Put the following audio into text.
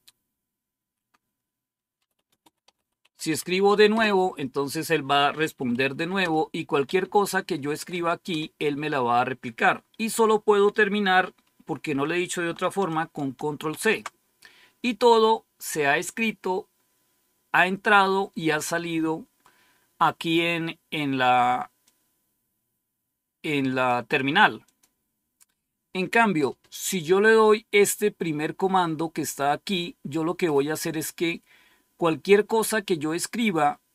Si escribo de nuevo, entonces él va a responder de nuevo y cualquier cosa que yo escriba aquí, él me la va a replicar. Y solo puedo terminar, porque no lo he dicho de otra forma, con control C. Y todo se ha escrito, ha entrado y ha salido aquí en la terminal. En cambio, si yo le doy este primer comando que está aquí, yo lo que voy a hacer es que cualquier cosa que yo escriba